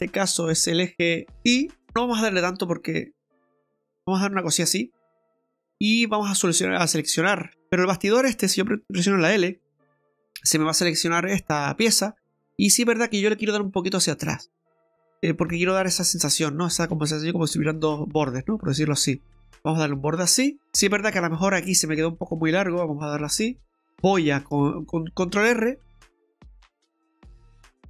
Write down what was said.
este caso es el eje Y. No vamos a darle tanto porque vamos a dar una cosilla así. Y vamos a seleccionar. Pero el bastidor si yo presiono la L, se me va a seleccionar esta pieza. Y sí es verdad que yo le quiero dar un poquito hacia atrás. Porque quiero dar esa sensación, ¿no? Esa compensación como si hubieran dos bordes, ¿no? Por decirlo así. Vamos a darle un borde así. Sí es verdad que a lo mejor aquí se me quedó un poco muy largo. Vamos a darle así. Voy a con Control R.